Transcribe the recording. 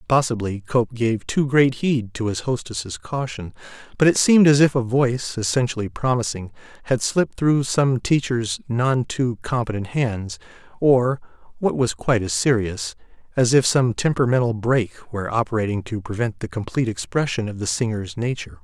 Possibly Cope gave too great heed to his hostess's caution, but it seemed as if a voice, essentially promising, had slipped through some teacher's none too competent hands, or, what was quite as serious, as if some temperamental brake were operating to prevent the complete expression of the singer's nature.